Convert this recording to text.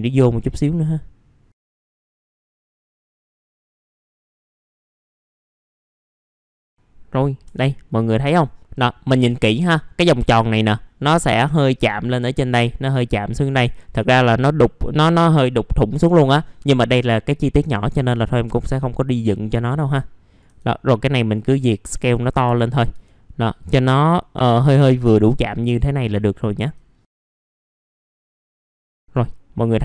Đi vô một chút xíu nữa ha. Rồi, đây, mọi người thấy không? Đó, mình nhìn kỹ ha, cái vòng tròn này nè, nó sẽ hơi chạm lên ở trên đây, nó hơi chạm xuống đây. Thật ra là nó hơi đục thủng xuống luôn á. Nhưng mà đây là cái chi tiết nhỏ cho nên là thôi em cũng sẽ không có đi dựng cho nó đâu ha. Đó, rồi cái này mình cứ việc scale nó to lên thôi. Đó, cho nó hơi vừa đủ chạm như thế này là được rồi nhé. Rồi, mọi người thấy